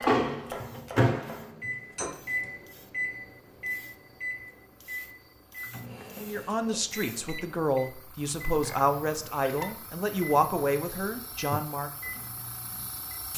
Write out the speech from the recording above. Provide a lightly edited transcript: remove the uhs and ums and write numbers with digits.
When you're on the streets with the girl, do you suppose I'll rest idle and let you walk away with her, John Mark?